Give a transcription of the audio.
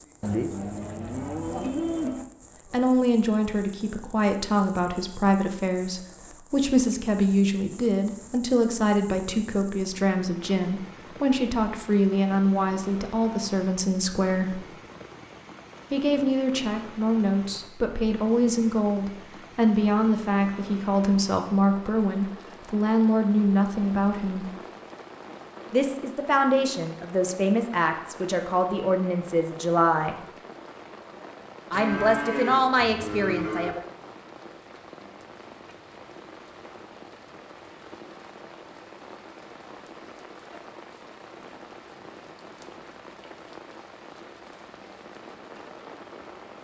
and only enjoined her to keep a quiet tongue about his private affairs, which Mrs. Kebby usually did until excited by 2 copious drams of gin, when she talked freely and unwisely to all the servants in the square. He gave neither cheque nor notes, but paid always in gold, and beyond the fact that he called himself Mark Berwin, the landlord knew nothing about him. This is the foundation of those famous acts which are called the Ordinances of July. I'm blessed if in all my experience I ever...